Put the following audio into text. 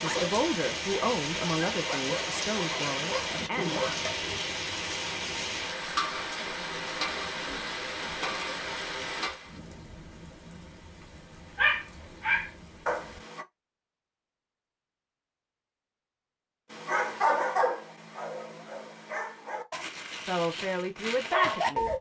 Mr. Boulder, who owned, among other things, a stone quarry and fell fairly threw it back at me.